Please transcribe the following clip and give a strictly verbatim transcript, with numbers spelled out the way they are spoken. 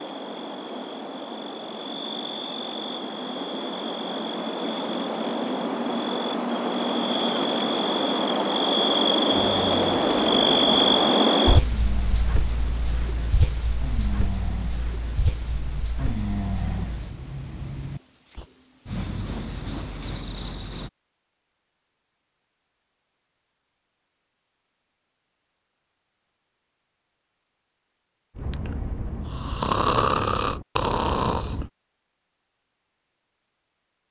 (no speech)